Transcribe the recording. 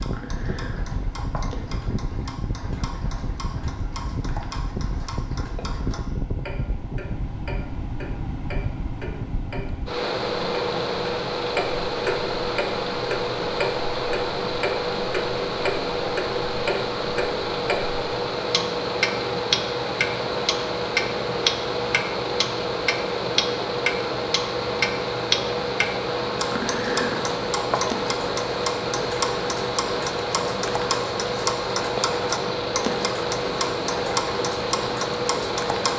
(no speech)